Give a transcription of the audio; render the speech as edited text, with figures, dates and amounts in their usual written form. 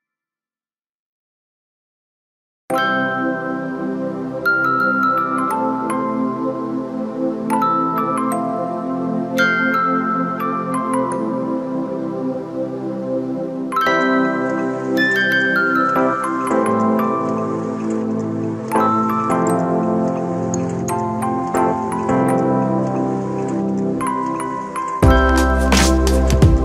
(no speech)